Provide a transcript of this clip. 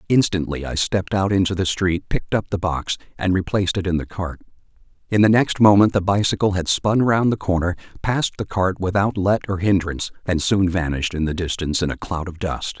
Instantly, I stepped out into the street, picked up the box, and replaced it in the cart. In the next moment, the bicycle had spun round the corner, past the cart without let or hindrance, and soon vanished in the distance in a cloud of dust.